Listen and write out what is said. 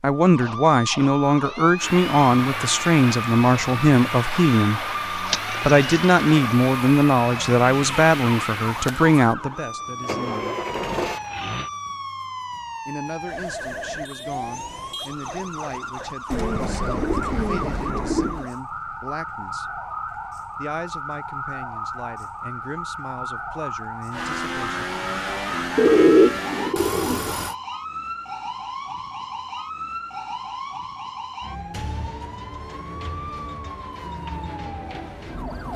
I wondered why she no longer urged me on with the strains of the martial hymn of Helium. But I did not need more than the knowledge that I was battling for her to bring out the best that is in her. In another instant she was gone, and the dim light which had formed itself faded into cimmerian blackness. The eyes of my companions lighted, and grim smiles of pleasure and anticipation.